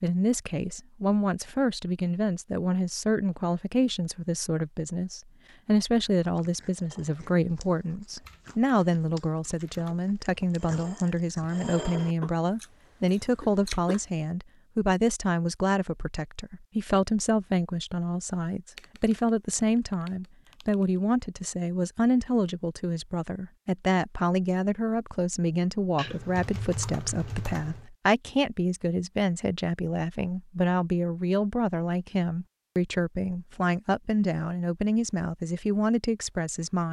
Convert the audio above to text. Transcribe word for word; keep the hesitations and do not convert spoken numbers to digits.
But in this case, one wants first to be convinced that one has certain qualifications for this sort of business, and especially that all this business is of great importance. "Now then, little girl," said the gentleman, tucking the bundle under his arm and opening the umbrella. Then he took hold of Polly's hand, who by this time was glad of a protector. He felt himself vanquished on all sides, but he felt at the same time that what he wanted to say was unintelligible to his brother. At that, Polly gathered her up close and began to walk with rapid footsteps up the path. "I can't be as good as Ben," said Jappy, laughing, "but I'll be a real brother like him," chirping, flying up and down and opening his mouth as if he wanted to express his mind.